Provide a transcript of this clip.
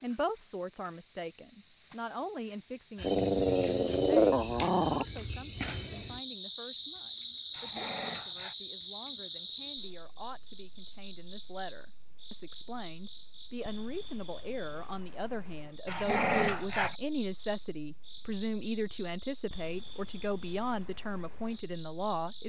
and both sorts are mistaken, not only in fixing a but also sometimes in finding the first mud. But this controversy is longer than can be or ought to be contained in this letter. As explained, the unreasonable error, on the other hand, of those who, without any necessity, presume either to anticipate or to go beyond the term appointed in the law,